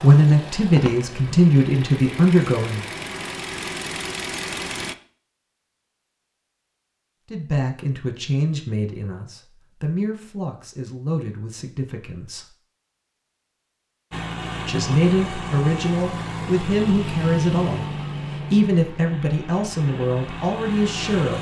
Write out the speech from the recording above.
when an activity is continued into the undergoing. Back into a change made in us, the mere flux is loaded with significance. Which is native, original, with him who carries it all, even if everybody else in the world already is sure of